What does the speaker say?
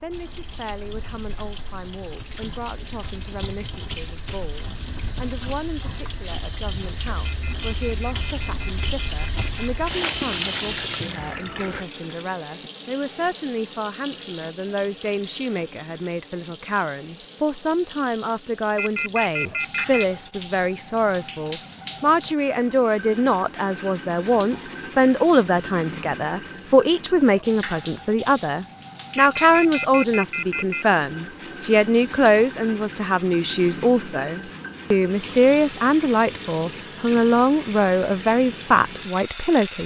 Then Mrs. Fairlie would hum an old-time waltz and branch off into reminiscences of balls, and of one in particular at Government House, where she had lost her satin slipper, and the Governor's son had brought it to her and called her Cinderella. They were certainly far handsomer than those Dame Shoemaker had made for little Karen. For some time after Guy went away, Phyllis was very sorrowful. Marjorie and Dora did not, as was their wont, spend all of their time together, for each was making a present for the other. Now Karen was old enough to be confirmed. She had new clothes and was to have new shoes also. Mysterious and delightful hung a long row of very fat white pillowcases.